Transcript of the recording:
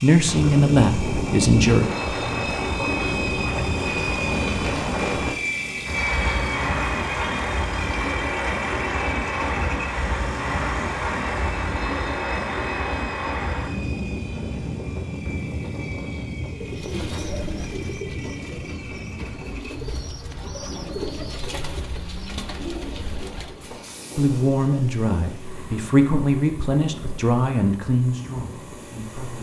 Nursing in the lab is injured. Warm and dry, be frequently replenished with dry and clean straw.